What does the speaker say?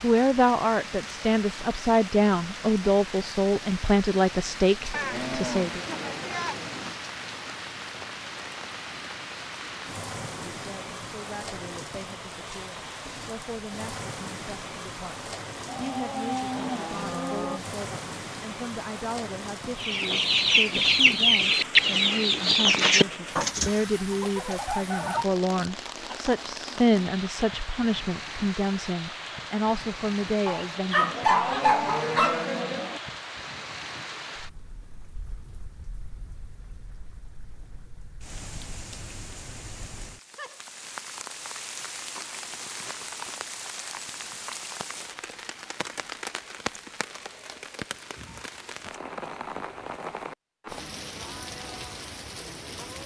Whoe'er thou art that standest upside down, O doleful soul, and planted like a stake, to save thee. So rapidly that they had disappeared, wherefore the masters made best to depart. Ye have used it unto God in gold and silver, and from the idolater how differ you, save that she won, and you in haunted worship. There did he leave her pregnant and forlorn. Such sin unto such punishment condemns him, and also for Medea's vengeance.